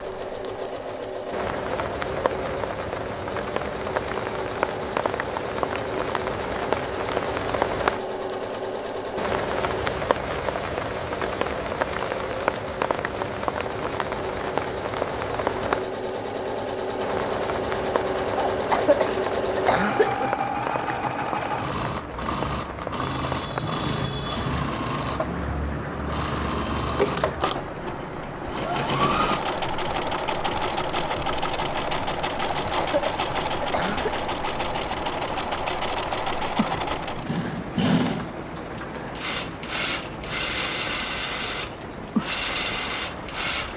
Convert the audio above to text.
(no speech)